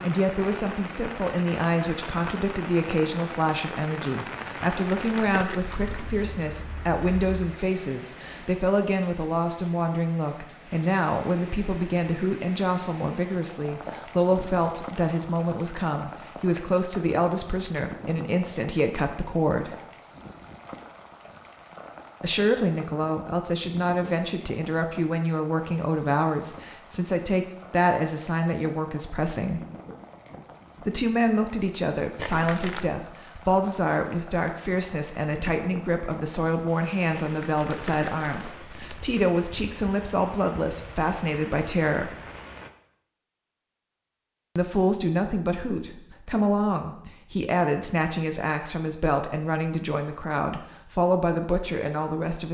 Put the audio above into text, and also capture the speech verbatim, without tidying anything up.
and yet there was something fitful in the eyes which contradicted the occasional flash of energy. After looking around with quick fierceness at windows and faces, they fell again with a lost and wandering look. And now, when the people began to hoot and jostle more vigorously, Lolo felt that his moment was come. He was close to the eldest prisoner. In an instant he had cut the cord. Assuredly, Niccolo, else I should not have ventured to interrupt you when you are working out of hours, since I take that as a sign that your work is pressing. The two men looked at each other, silent as death. Baldassare with dark fierceness and a tightening grip of the soiled-worn hands on the velvet-clad arm. Tito with cheeks and lips all bloodless, fascinated by terror. The fools do nothing but hoot. Come along, he added, snatching his axe from his belt and running to join the crowd, followed by the butcher and all the rest of